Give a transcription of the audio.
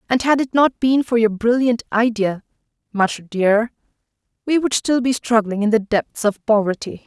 And had it not been for your brilliant idea, muttered Deer, we would still be struggling in the depths of poverty.